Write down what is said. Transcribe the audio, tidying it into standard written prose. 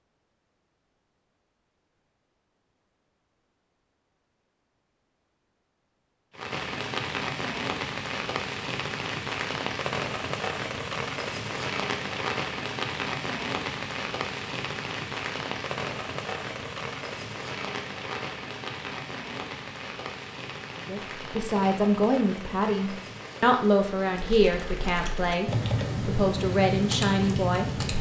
Besides, I'm going with Patty. Not loaf around here if we can't play," proposed a red and shiny boy.